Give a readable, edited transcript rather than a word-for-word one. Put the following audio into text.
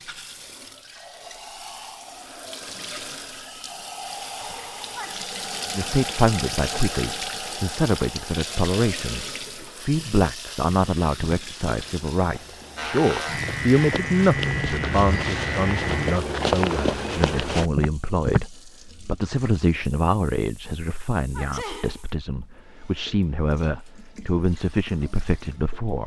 The state finds this out quickly to celebrate it for its toleration. Freed blacks are not allowed to exercise civil rights. Sure, he omitted nothing to advance his sons were not so well as they formerly employed. But the civilization of our age has refined the art of despotism, which seemed, however, to have been sufficiently perfected before.